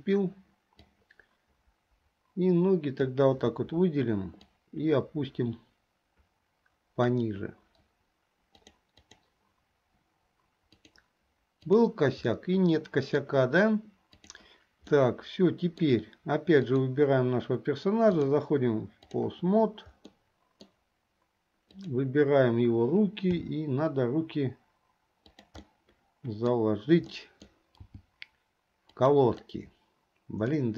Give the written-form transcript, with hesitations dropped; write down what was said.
купил. И ноги тогда вот так вот выделим и опустим пониже. Был косяк и нет косяка, да? Так, все, теперь опять же выбираем нашего персонажа, заходим в Pose Mode, выбираем его руки и надо руки заложить в колодки. Блин,